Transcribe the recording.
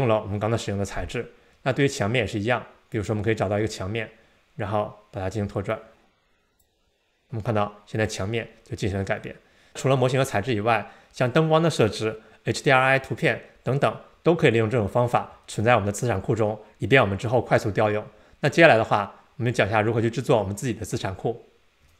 用了我们刚才使用的材质。那对于墙面也是一样，比如说我们可以找到一个墙面，然后把它进行拖拽。我们看到现在墙面就进行了改变。除了模型和材质以外，像灯光的设置、HDRI 图片等等，都可以利用这种方法存在我们的资产库中，以便我们之后快速调用。那接下来的话，我们讲一下如何去制作我们自己的资产库。